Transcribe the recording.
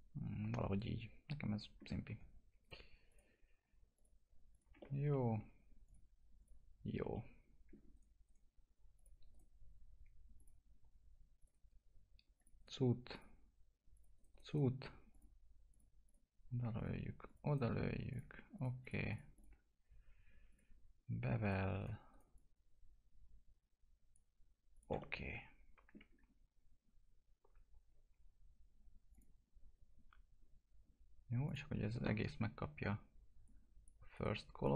Valahogy így. Nekem ez szimpi. Jó. Jó. Cut. Cut. Odalőjük. Odalőjük. Oké. Bevel. Oké. Jó, és hogy ez az egész megkapja a first column.